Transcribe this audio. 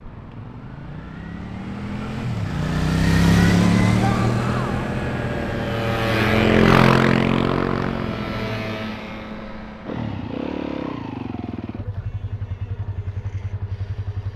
(no speech)